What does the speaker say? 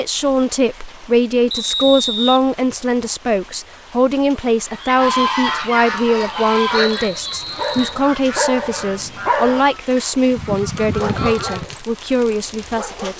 Its sawn tip radiated scores of long and slender spokes, holding in place a 1,000 feet wide wheel of wan green discs, whose concave surfaces, unlike those smooth ones girding the crater, were curiously faceted.